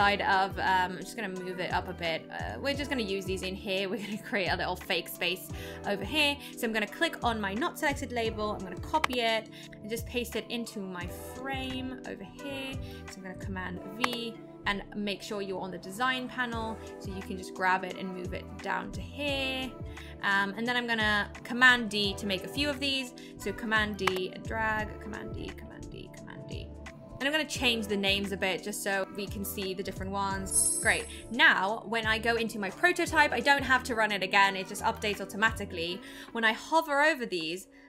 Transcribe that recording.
of, I'm just going to move it up a bit. We're just going to use these in here. We're going to create a little fake space over here. So I'm going to click on my not selected label. I'm going to copy it and just paste it into my frame over here. So I'm going to Command V and make sure you're on the design panel. So you can just grab it and move it down to here. And then I'm going to Command D to make a few of these. So Command D and drag, Command D, Command D, Command D. And I'm going to change the names a bit just so we can see the different ones. Great. Now, when I go into my prototype, I don't have to run it again. It just updates automatically. When I hover over these,